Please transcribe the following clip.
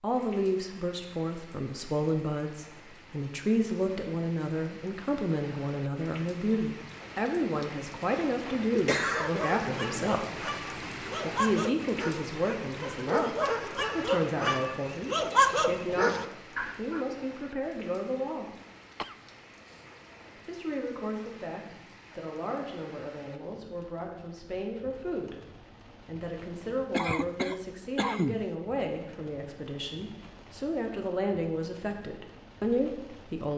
All the leaves burst forth from the swollen buds, and the trees looked at one another and complimented one another on their beauty. Everyone has quite enough to do to look after himself. If he is equal to his work and his luck, it turns out well for him. If not, he must be prepared to go to the wall. History records the fact that a large number of animals were brought from Spain for food, and that a considerable number of them succeeded in getting away from the expedition soon after the landing was effected. The